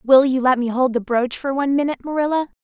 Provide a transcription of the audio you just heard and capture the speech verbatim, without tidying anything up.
Will you let me hold the brooch for one minute, Marilla?